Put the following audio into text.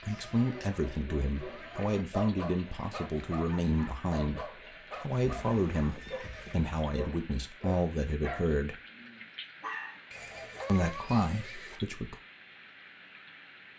I explained everything to him, how I had found it impossible to remain behind, how I had followed him, and how I had witnessed all that had occurred. From that cry, which